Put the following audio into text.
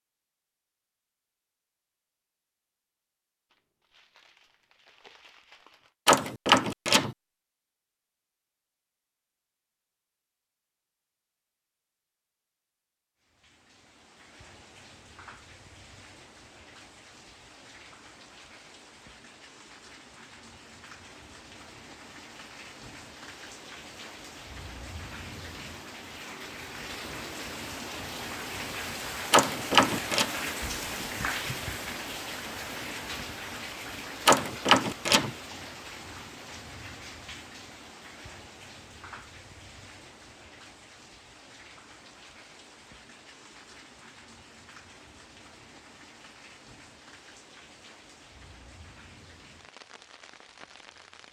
(no speech)